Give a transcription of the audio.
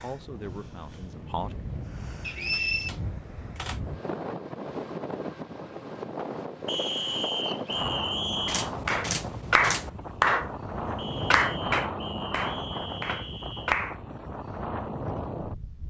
Also, there were fountains and pottery.